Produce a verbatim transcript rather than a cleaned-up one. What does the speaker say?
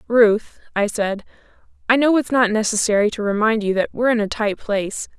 "Ruth," I said, "I know it's not necessary to remind you that we're in a tight place,